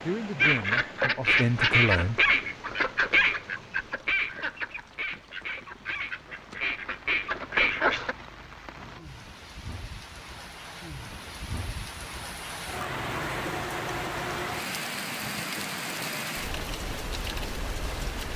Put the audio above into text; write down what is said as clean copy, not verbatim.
During the journey from Ostend to Cologne,